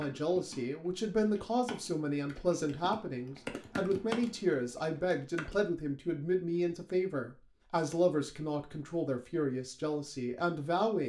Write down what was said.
jealousy, which had been the cause of so many unpleasant happenings, and with many tears I begged and pled with him to admit me into favor, as lovers cannot control their furious jealousy, and vowing